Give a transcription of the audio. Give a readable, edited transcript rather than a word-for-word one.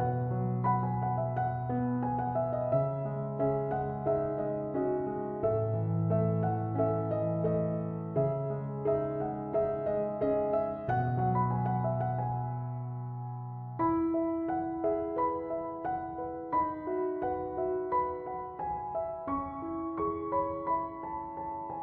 (no speech)